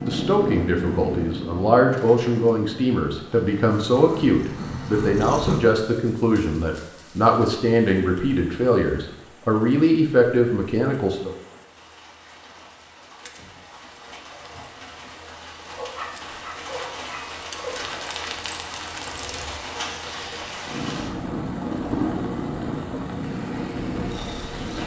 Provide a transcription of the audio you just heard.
The stoking difficulties on large ocean-going steamers have become so acute that they now suggest the conclusion that, notwithstanding repeated failures, a really effective mechanical stoker